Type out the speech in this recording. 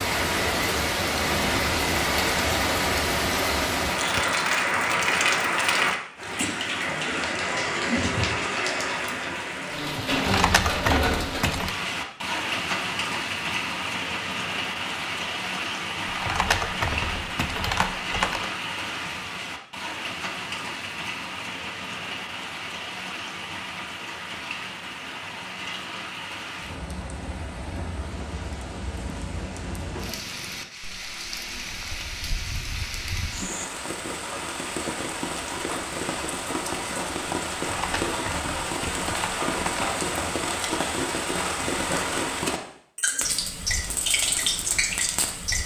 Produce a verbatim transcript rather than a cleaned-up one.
(no speech)